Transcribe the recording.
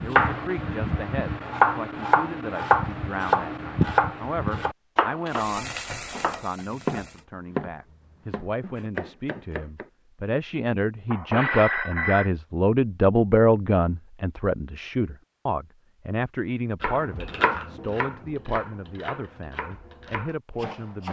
There was a creek just ahead, so I concluded that I should be drowned that night. However, I went on and saw no chance of turning back. His wife went in to speak to him, but as she entered he jumped up and got his loaded double-barreled gun and threatened to shoot her. And after eating a part of it, stole into the apartment of the other family and hid a portion of the